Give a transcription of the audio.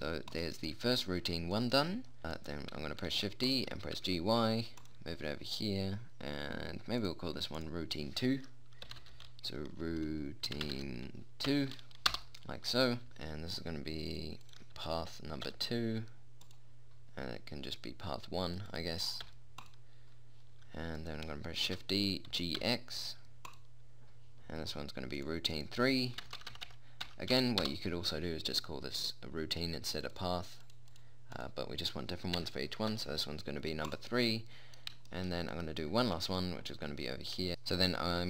So there's the first routine 1 done. Then I'm going to press Shift D and press GY, move it over here, and maybe we'll call this one routine 2. So routine 2, like so, and this is going to be path number 2, and it can just be path 1, I guess. And then I'm going to press Shift D, GX, and this one's going to be routine 3. Again, what you could also do is just call this a routine instead of path, but we just want different ones for each one, so this one's going to be number 3, and then I'm going to do one last one, which is going to be over here. So then I'm